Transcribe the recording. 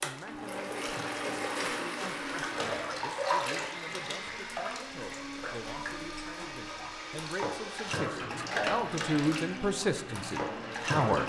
Altitudes and persistency, power